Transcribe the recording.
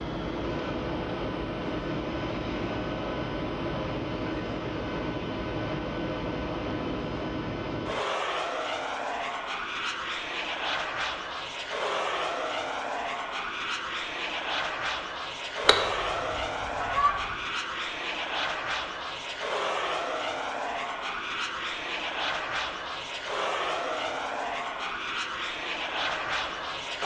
(no speech)